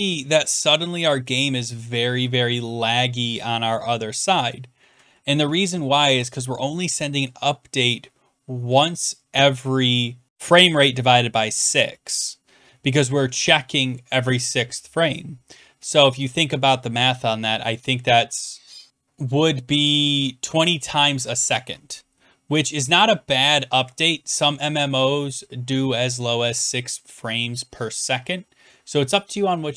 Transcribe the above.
that suddenly our game is very, very laggy on our other side. And the reason why is because we're only sending an update once every frame rate divided by 6, because we're checking every 6th frame. So if you think about the math on that, I think would be 20 times a second, which is not a bad update. Some MMOs do as low as 6 frames per second. So it's up to you on what